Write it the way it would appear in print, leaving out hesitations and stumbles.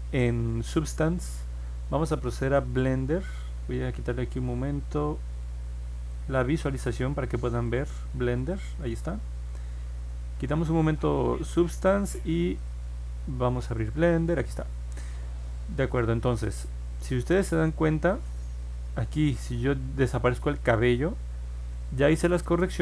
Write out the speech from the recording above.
en Substance vamos a proceder a Blender. Voy a quitarle aquí un momento la visualización para que puedan ver Blender. Ahí está. Quitamos un momento Substance y vamos a abrir Blender. Aquí está. De acuerdo, entonces si ustedes se dan cuenta, aquí si yo desaparezco el cabello, ya hice las correcciones